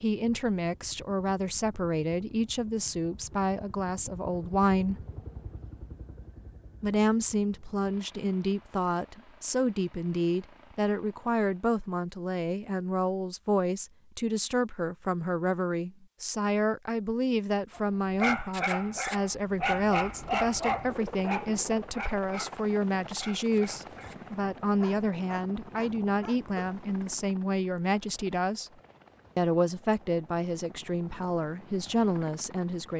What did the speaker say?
He intermixed, or rather separated, each of the soups by a glass of old wine. Madame seemed plunged in deep thought, so deep indeed that it required both Montalais and Raoul's voice to disturb her from her reverie. "Sire, I believe that from my own province, as everywhere else, the best of everything is sent to Paris for your Majesty's use. But, on the other hand, I do not eat lamb in the same way your Majesty does." Follette was affected by his extreme pallor, his gentleness, and his great